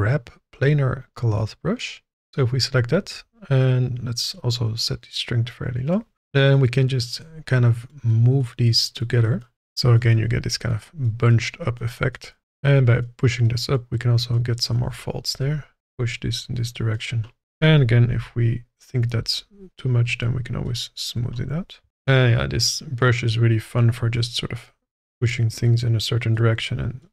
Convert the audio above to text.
wrap planar cloth brush. So if we select that, and let's also set the strength fairly low, then we can just kind of move these together. So again, you get this kind of bunched up effect. And by pushing this up, we can also get some more folds there. Push this in this direction. And again, if we think that's too much, then we can always smooth it out. Yeah, this brush is really fun for just sort of pushing things in a certain direction and